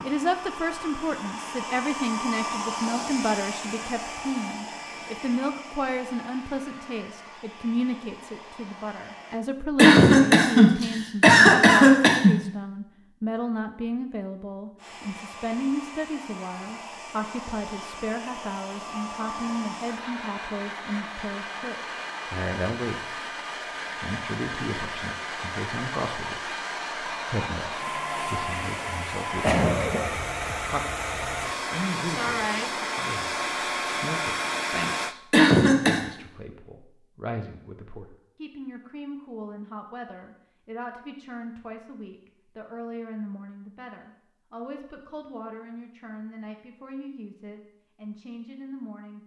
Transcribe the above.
It is of the first importance that everything connected with milk and butter should be kept clean. If the milk acquires an unpleasant taste, it communicates it to the butter. As a preliminary, to obtain some study stone, metal not being available, and suspending his studies a while, occupied his spare half hours in copying the heads and capitals in his parish church. That'll wait. Don't tribute to your person in case I'm cross with it. Footnote. Disengage himself with It's alright. Thanks, Mr. Claypool, rising with the porter. Keeping your cream cool in hot weather, it ought to be churned twice a week. The earlier in the morning, the better. Always put cold water in your churn the night before you use it, and change it in the morning